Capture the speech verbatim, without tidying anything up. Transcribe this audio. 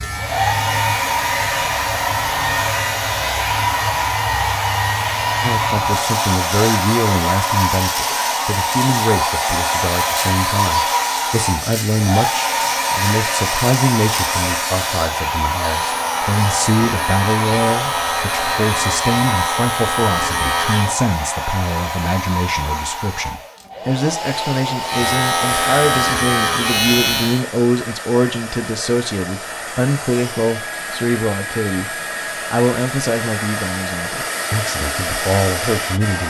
Aircraft recession was very real and lasting benefit for the human race that feels to die at the same time. Listen, I've learned much of the most surprising nature from these archives of the Mahars. There ensued a battle royal which, for sustained and frightful ferocity, transcends the power of imagination or description. As this explanation is in entire disagreement with the view that the dream owes its origin to dissociated, uncritical cerebral activity, I will emphasize my views on example. Accident can befall a whole community